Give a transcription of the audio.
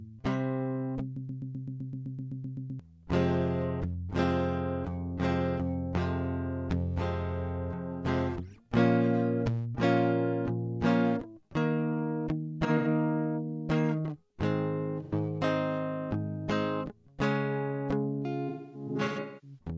(no speech)